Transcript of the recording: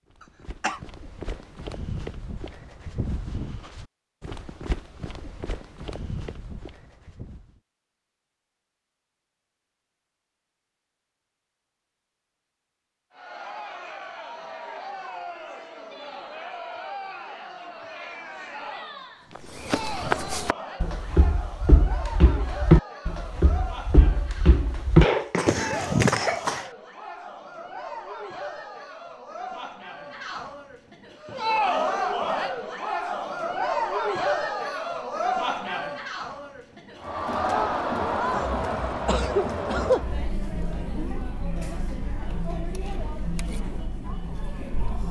(no speech)